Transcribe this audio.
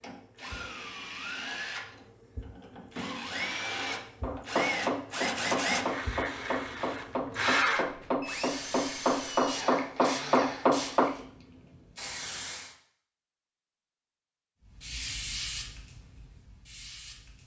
(no speech)